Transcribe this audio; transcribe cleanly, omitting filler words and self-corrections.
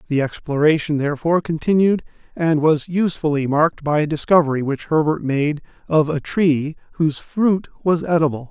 The exploration therefore continued, and was usefully marked by a discovery which Herbert made of a tree whose fruit was edible.